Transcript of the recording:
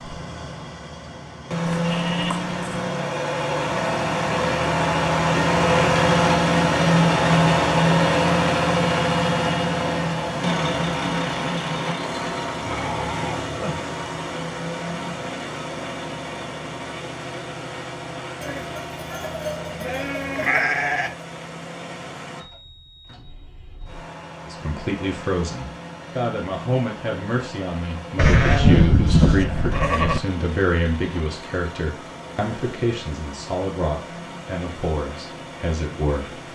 Completely frozen. God at Mahomet have mercy on me, muttered the Jew, whose Greek for him assumed a very ambiguous character. Ramifications in the solid rock and the pores, as it were.